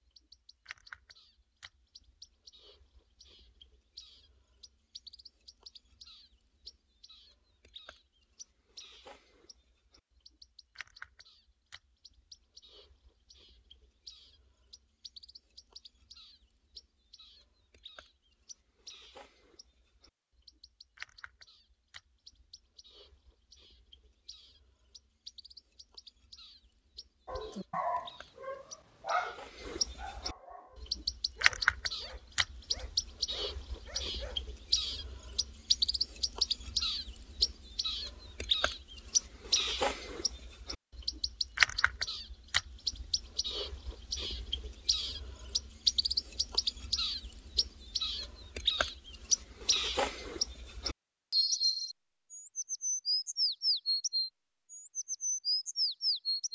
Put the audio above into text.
(no speech)